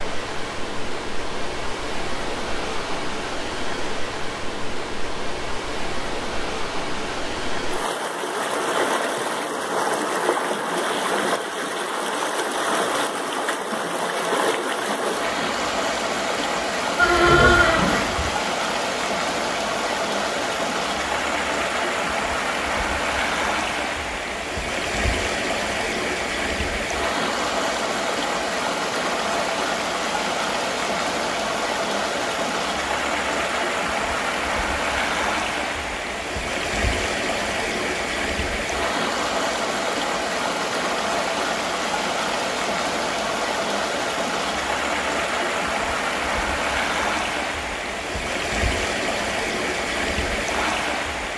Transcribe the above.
(no speech)